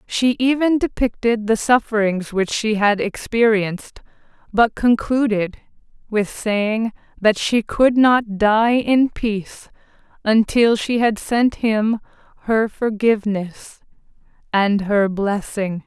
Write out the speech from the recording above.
She even depicted the sufferings which she had experienced, but concluded with saying that she could not die in peace until she had sent him her forgiveness and her blessing.